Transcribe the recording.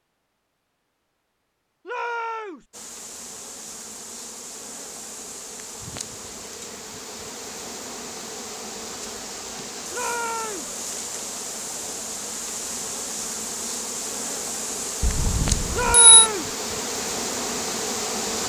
(no speech)